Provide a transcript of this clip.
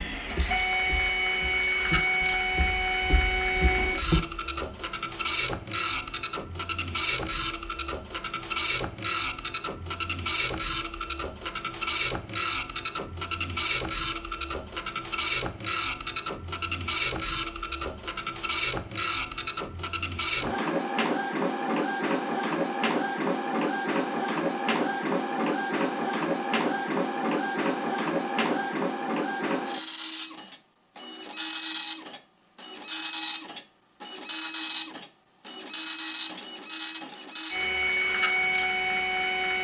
(no speech)